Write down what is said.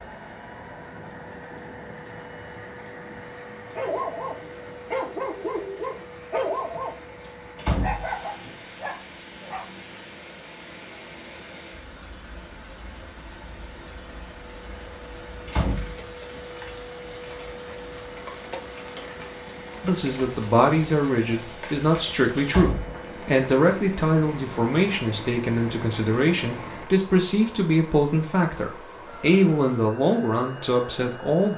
Analysis that the bodies are rigid is not strictly true, and directly tidal deformation is taken into consideration, it is perceived to be a potent factor, able in the long run to upset all